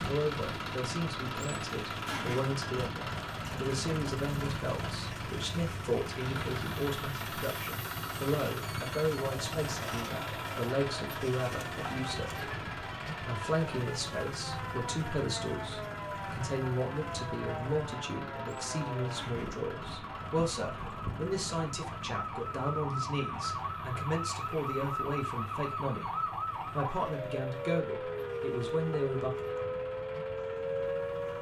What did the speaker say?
However, they seem to be connected, or one to the other, with a series of endless belts, which Smith thought indicated automatic production. Below, a very wide space looking back, the legs of whoever had used it. And flanking this space were 2 pedestals, containing what looked to be a multitude of exceedingly small drawers. Well, sir, when this scientific chap got down on his knees and commenced to pour the earth away from the fake money, my partner began to gurgle. It was when they were about